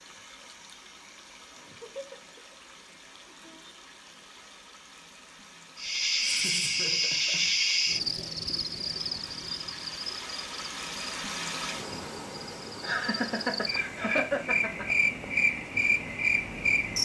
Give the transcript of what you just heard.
(no speech)